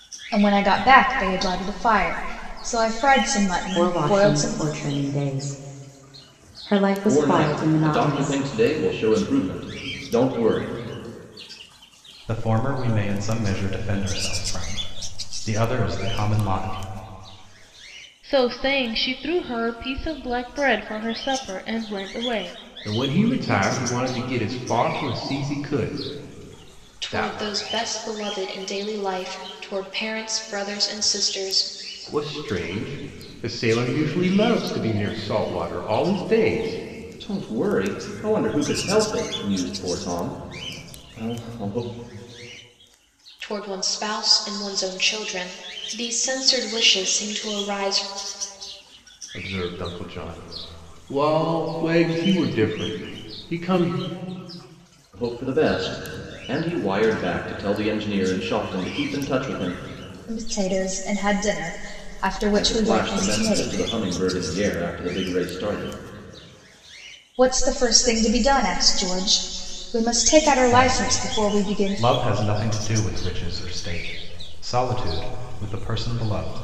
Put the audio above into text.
and when I got back they had lighted a fire, so I fried some mutton, boiled some... 4 training days. Her life was quiet and monotonous. The doctor thinks today will show improvement. Don't worry. The former we may in some measure defend ourselves from. The other is the common lot. So saying, she threw her a piece of black bread for her supper and went away. And when he retired, he wanted to get as far to a sea as he could. Toward those best beloved in daily life, toward parents, brothers, and sisters. What's strange, the sailor usually loves to be near salt water all his days. Don't worry. I wonder who could help it, mused poor Tom. Toward one's spouse and one's own children, these censored wishes seem to arise, observed Uncle John. Well, Wags, he were different. He come... Hope for the best. And he wired back to tell the engineer and Shopton to keep in touch with him. Potatoes and had dinner, after which we went into committee. To the hummingbird in the air after the big race started. What's the first thing to be done? Asked George. We must take out our license before we begin. Love has nothing to do with riches or state. Solitude with the person beloved